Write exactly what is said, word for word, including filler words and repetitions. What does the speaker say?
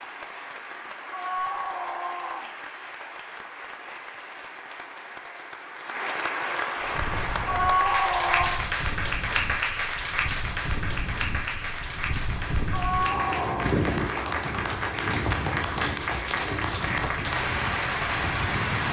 (no speech)